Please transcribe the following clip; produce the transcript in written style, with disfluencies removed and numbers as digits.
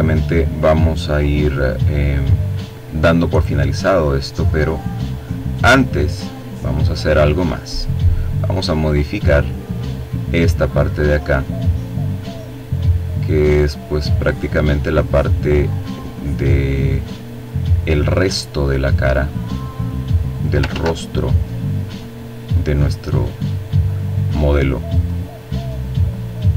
Vamos a ir dando por finalizado esto, pero antes vamos a hacer algo más. Vamos a modificar esta parte de acá, que es pues prácticamente la parte de el resto de la cara, del rostro de nuestro modelo.